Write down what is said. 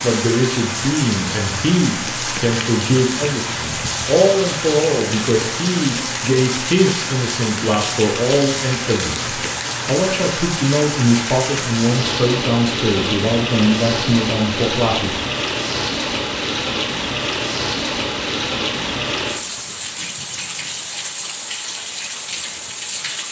but there is a being, and He can forgive anything, all and for all, because He gave His innocent blood for all and everyone. I want you to put the note in your pocket and run straight downstairs without going back to Madame Portlapi.